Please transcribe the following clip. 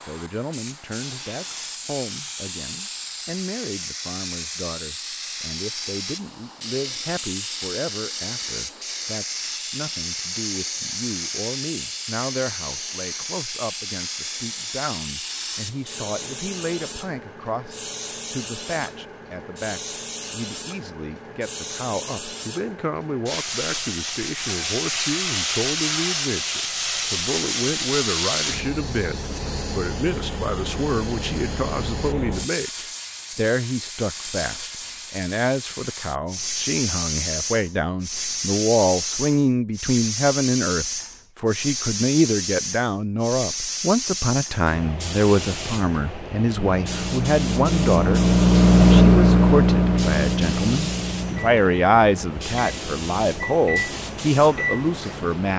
So the gentleman turned back home again and married the farmer's daughter. And if they didn't live happy forever after, that's nothing to do with you or me. Now their house lay close up against the steep down, and he thought if he laid a plank across to the thatch at the back, he'd easily get the cow up. He then calmly walked back to the station of Horseshoe and told him the adventure. The bullet went where the rider should have been, but it missed by the swerve which he had caused the pony to make. There he stuck fast, and as for the cow, she hung halfway down the wall, swinging between heaven and earth, for she could neither get down nor up. Once upon a time there was a farmer and his wife who had one daughter. She was courted by a gentleman. The fiery eyes of the cat for live coal he held a lucifer match